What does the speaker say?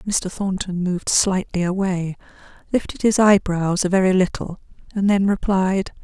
Mr. Thornton moved slightly away, lifted his eyebrows a very little, and then replied,